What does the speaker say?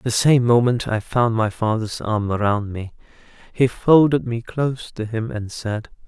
The same moment I found my father's arm around me. He folded me close to him and said,